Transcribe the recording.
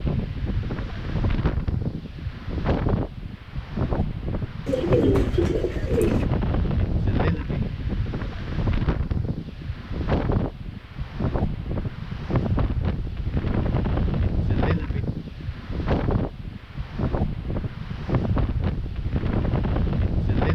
(no speech)